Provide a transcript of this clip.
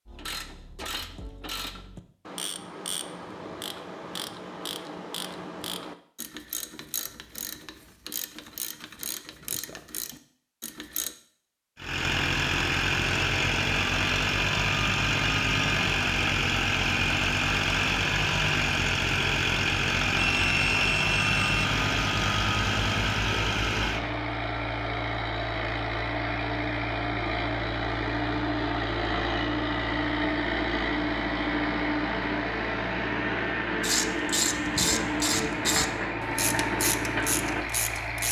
(no speech)